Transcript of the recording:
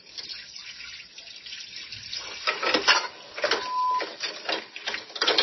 (no speech)